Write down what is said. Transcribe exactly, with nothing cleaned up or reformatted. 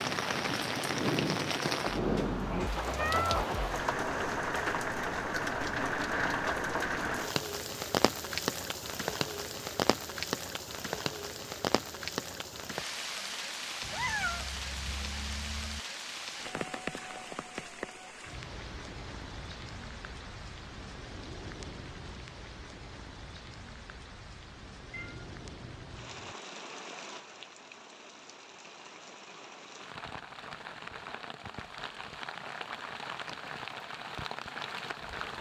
(no speech)